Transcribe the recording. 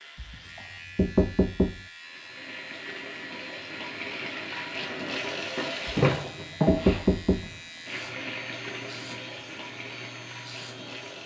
(no speech)